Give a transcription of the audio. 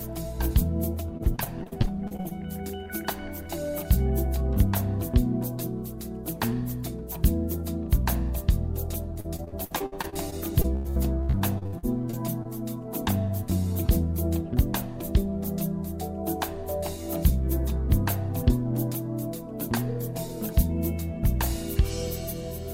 (no speech)